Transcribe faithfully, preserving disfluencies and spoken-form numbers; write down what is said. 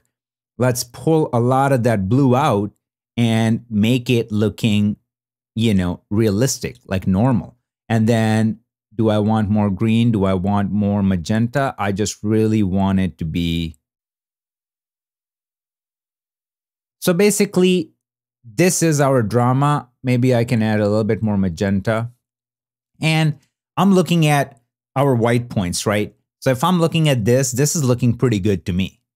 let's pull a lot of that blue out and make it looking, you know, realistic, like normal. And then do I want more green? Do I want more magenta? I just really want it to be. So basically, this is our drama. Maybe I can add a little bit more magenta. And I'm looking at our white points, right? So if I'm looking at this, this is looking pretty good to me.